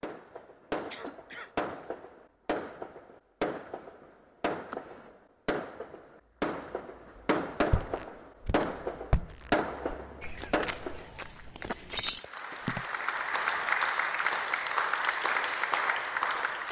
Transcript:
(no speech)